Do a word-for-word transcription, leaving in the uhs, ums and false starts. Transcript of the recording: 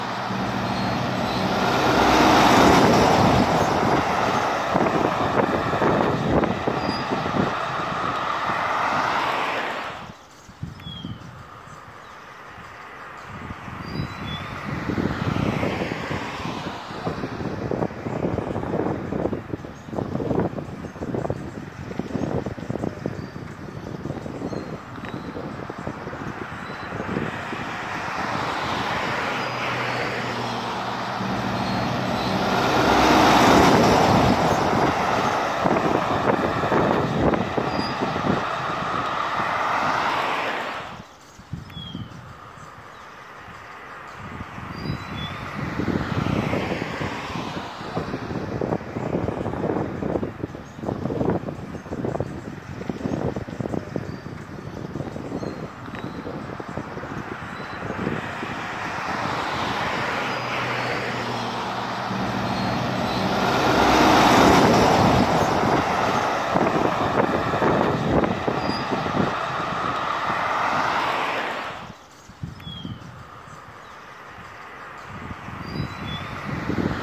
(no speech)